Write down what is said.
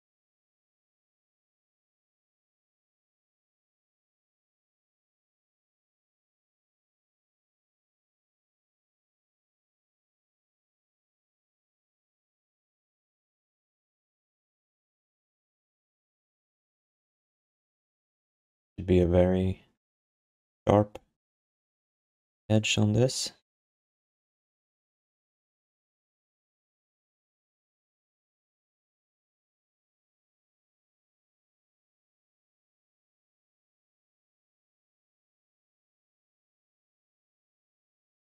Should be a very sharp edge on this.